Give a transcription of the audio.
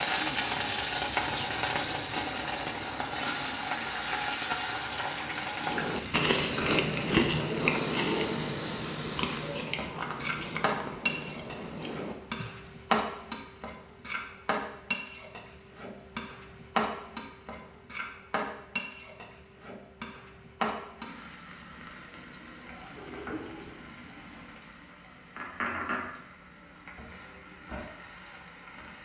(no speech)